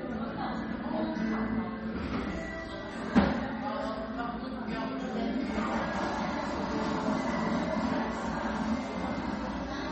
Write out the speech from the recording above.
(no speech)